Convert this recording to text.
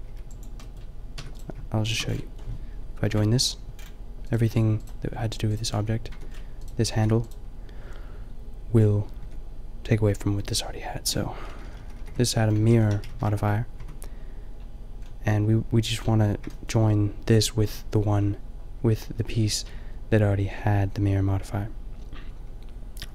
I'll just show you. If I join this, everything that had to do with this object, this handle, will take away from what this already had. So this had a mirror modifier, and we just want to join this with the one with the piece that already had the mirror modifier.